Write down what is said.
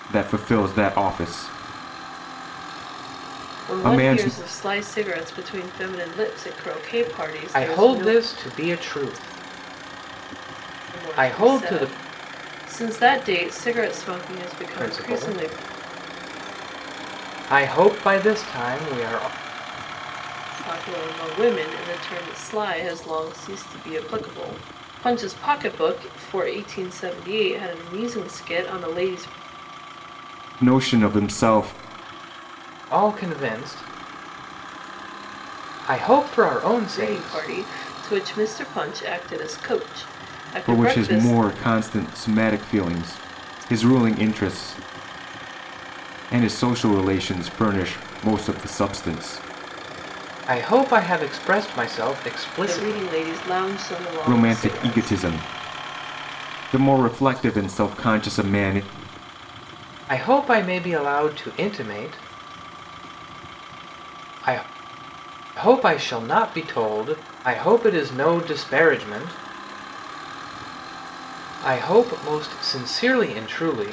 that fulfills that office. When one hears of sly cigarettes between feminine lips at croquet parties, I hold this to be a truth. I hold to the... Since that date, cigarette smoking has become increasingly... I hope by this time we are... popular among women, and the term sly has long ceased to be applicable. Punch's Pocketbook for 1878 had an amusing skit on a lady's notion of himself. All convinced, I hope for our own sake, party to which Mr. Punch acted as coach. For which his more constant somatic feelings, his ruling interests, and his social relations furnish most of the substance. I hope I have expressed myself explicitly. The leading ladies lounged along romantic egotism. The more reflective and self-conscious a man... I hope I may be allowed to intimate... I hope I shall not be told. I hope it is no disparagement. I hope most sincerely and truly